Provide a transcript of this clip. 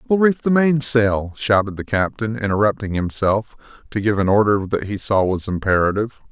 "We'll reef the mainsail," shouted the captain, interrupting himself to give an order that he saw was imperative.